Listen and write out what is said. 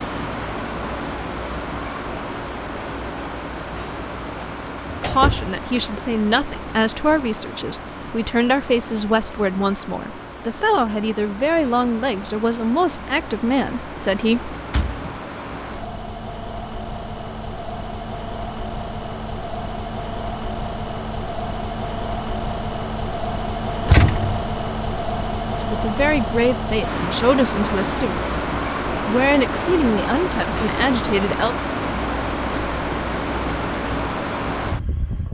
Caution that he should say nothing. As to our researches, we turned our faces westward once more. "The fellow had either very long legs or was a most active man," said he. With a very grave face, and showed us into a sitting room, where an exceedingly unkempt and agitated